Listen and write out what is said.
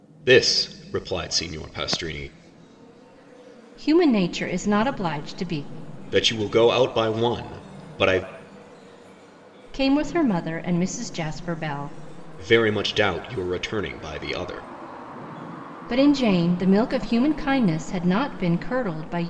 "This," replied Signor Pastrini. "Human nature is not obliged to be." "That you will go out by 1, but I came with her mother and Mrs. Jasper Bell. "Very much doubt your returning by the other." But in Jane the milk of human kindness had not been curdled by